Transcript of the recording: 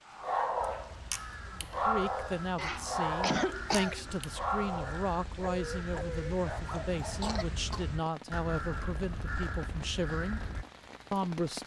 creek than out at sea, thanks to the screen of rock rising over the north of the basin, which did not, however, prevent the people from shivering. Tom